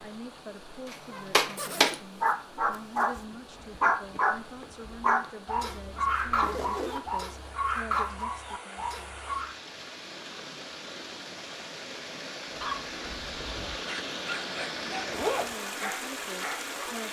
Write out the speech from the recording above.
I make but a poor figure at composition. My head is much too fickle. My thoughts are running after birds' eggs, pearls, and trifles, till I get vexed with myself. Till I